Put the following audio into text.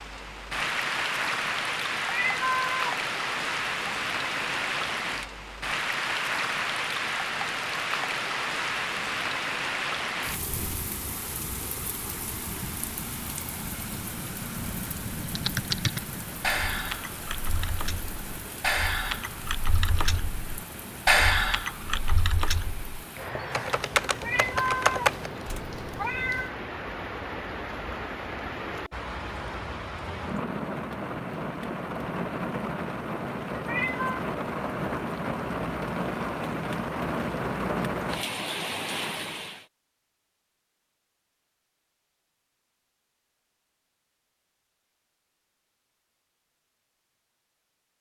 (no speech)